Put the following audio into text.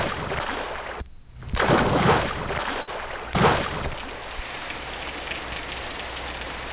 (no speech)